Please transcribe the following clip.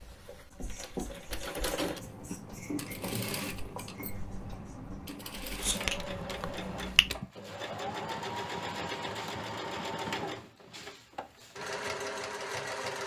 (no speech)